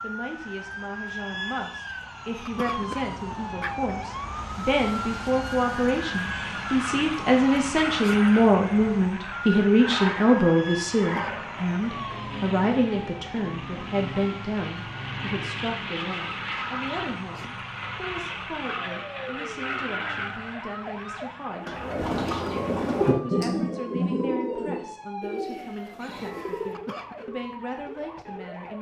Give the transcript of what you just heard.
The mightiest Mahajan must, if he represent an evil force, bend before cooperation, conceived as an essentially moral movement. He had reached an elbow of the sword, and, arriving at the turn with head bent down, he had struck the line. On the other hand, there was quiet work in the same direction being done by Mr. Hodge, whose efforts are leaving their impress on those who come in contact with him. The bank rather liked the manner in